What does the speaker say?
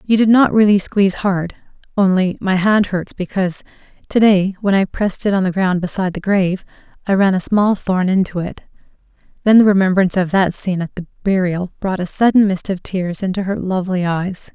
You did not really squeeze hard, only my hand hurts because today, when I pressed it on the ground beside the grave, I ran a small thorn into it. Then the remembrance of that scene at the burial brought a sudden mist of tears into her lovely eyes.